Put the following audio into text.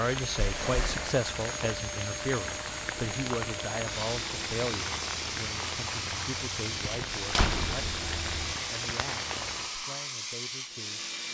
Sorry to say, quite successful as an interferer, but he was a diabolical failure when he attempted to duplicate life work in Electron and react, displaying a Deja 2